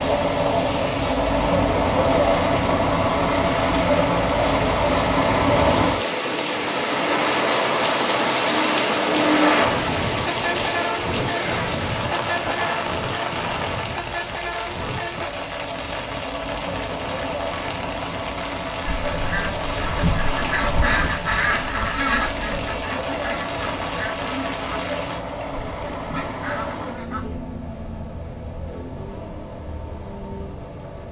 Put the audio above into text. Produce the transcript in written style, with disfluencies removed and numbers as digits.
(no speech)